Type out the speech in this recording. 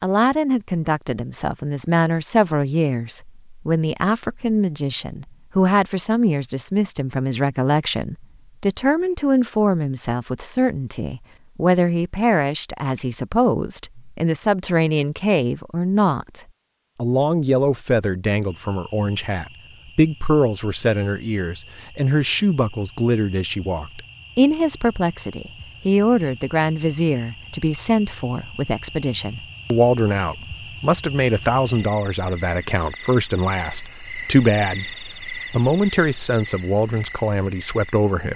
Aladdin had conducted himself in this manner several years, when the African magician, who had for some years dismissed him from his recollection, determined to inform himself with certainty whether he perished, as he supposed, in the subterranean cave or not. A long yellow feather dangled from her orange hat. Big pearls were set in her ears, and her shoe buckles glittered as she walked. In his perplexity, he ordered the Grand Vizier to be sent for with expedition. Waldron out. Must have made $1,000 out of that account, first and last. Too bad. A momentary sense of Waldron's calamity swept over him,